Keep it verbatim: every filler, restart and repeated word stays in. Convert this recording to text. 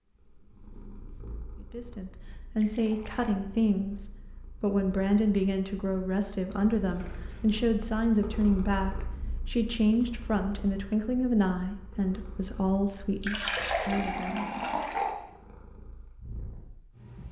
distant and say cutting things, but when Brandon began to grow restive under them and showed signs of turning back, she changed front in the twinkling of an eye and was all sweetness.